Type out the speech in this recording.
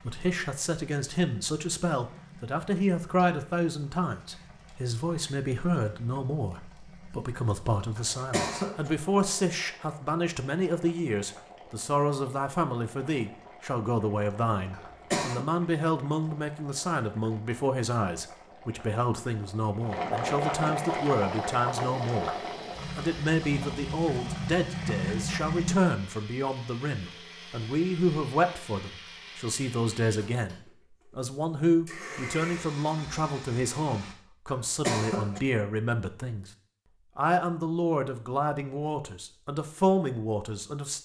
But Hysh hath set against him such a spell, that after he hath cried 1,000 times, his voice may be heard no more, but becometh part of the silence. And before Sish hath banished many of the years, the sorrows of thy family for thee shall go the way of thine. And the man beheld Mung making the sign of Mung before his eyes, which beheld things no more. Then shall the times that were be times no more. And it may be that the old, dead days shall return from beyond the rim, and we who have wept for them shall see those days again, as one who, returning from long travel to his home, comes suddenly on dear remembered things. I am the Lord of gliding waters, and of foaming waters, and of